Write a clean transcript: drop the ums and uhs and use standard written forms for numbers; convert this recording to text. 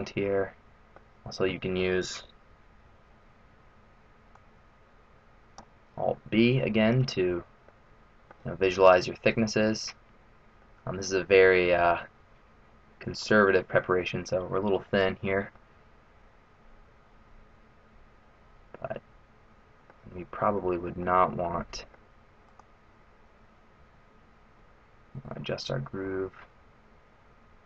here. Also, you can use Alt-B again to visualize your thicknesses. This is a very conservative preparation, so we're a little thin here. But we probably would not want to adjust our groove.